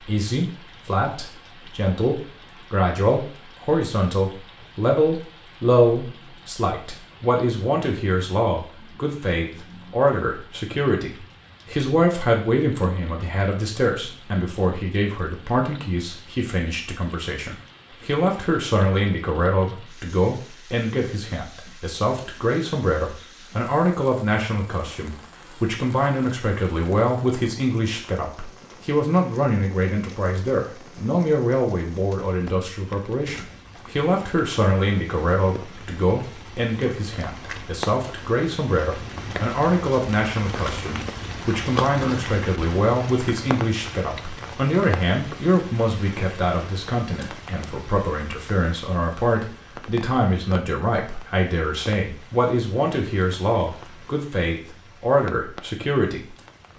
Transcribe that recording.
easy, flat, gentle, gradual, horizontal, level, low, slight. What is wanted here is law, good faith, order, security. His wife had waiting for him at the head of the stairs, and before he gave her the parting kiss, he finished the conversation. He left her suddenly in the corredor to go and get his hat, a soft gray sombrero, an article of national costume, which combined unexpectedly well with his English get-up. He was not running a great enterprise there, no mere railway board or industrial corporation. He left her suddenly in the corredor to go and get his hat, a soft gray sombrero, an article of national costume, which combined unexpectedly well with his English get-up. On the other hand, Europe must be kept out of this continent, and for proper interference on our part, the time is not yet ripe, I dare say. What is wanted here is law, good faith, order, security.